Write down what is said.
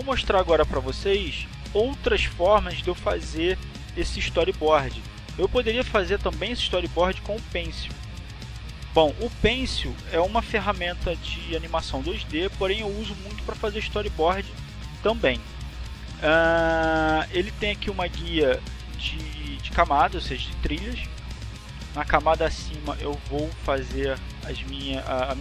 Vou mostrar agora para vocês outras formas de eu fazer esse storyboard. Eu poderia fazer também esse storyboard com o Pencil. Bom, o Pencil é uma ferramenta de animação 2D, porém eu uso muito para fazer storyboard também. Ele tem aqui uma guia de camadas, ou seja, de trilhas. Na camada acima eu vou fazer a minha